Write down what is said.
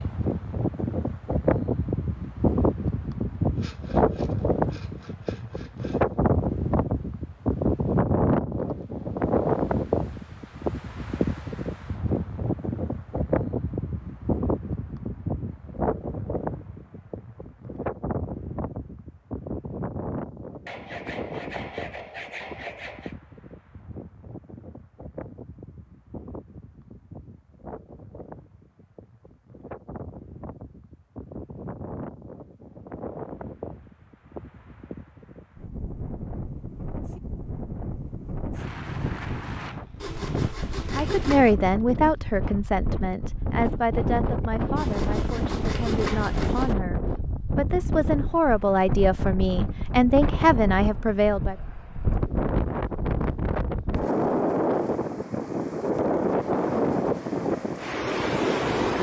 I could marry then without her consentment, as by the death of my father my fortune depended not upon her. But this was an horrible idea for me, and thank heaven I have prevailed by...